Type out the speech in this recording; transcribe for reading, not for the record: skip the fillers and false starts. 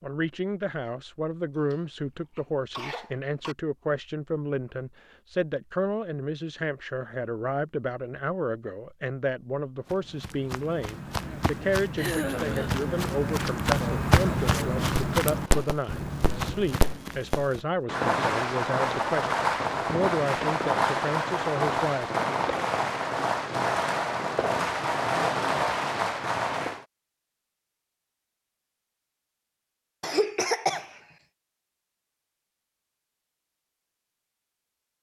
On reaching the house, one of the grooms who took the horses, in answer to a question from Linton, said that Colonel and Mrs. Hampshire had arrived about an hour ago, and that, one of the horses being lame, the carriage in which they had driven over from Castle was to put up for the night. Sleep, as far as I was concerned, was out of the question, nor do I think that Sir Francis or his wife